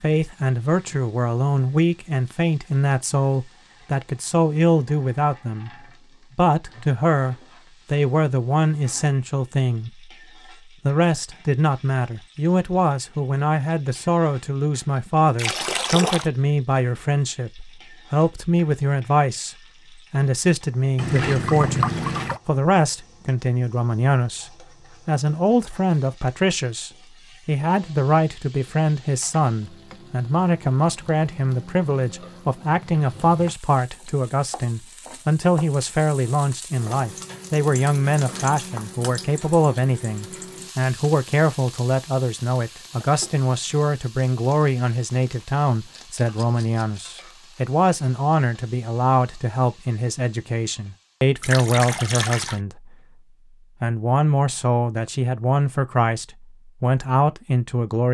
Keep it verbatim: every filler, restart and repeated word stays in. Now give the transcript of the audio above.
faith and virtue were alone weak and faint in that soul that could so ill do without them. But, to her, they were the one essential thing. The rest did not matter. You it was who, when I had the sorrow to lose my father, comforted me by your friendship, helped me with your advice, and assisted me with your fortune. For the rest, continued Romanianus, as an old friend of Patricius, he had the right to befriend his son, and Monica must grant him the privilege of acting a father's part to Augustine until he was fairly launched in life. They were young men of fashion who were capable of anything, and who were careful to let others know it. Augustine was sure to bring glory on his native town, said Romanianus. It was an honor to be allowed to help in his education. She bade farewell to her husband, and one more soul that she had won for Christ went out into a glorious